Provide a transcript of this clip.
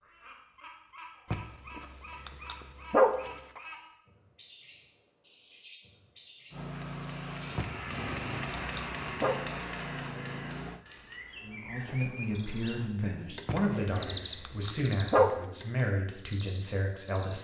Alternately appeared and vanished. One of the daughters was soon afterwards married to Genseric's eldest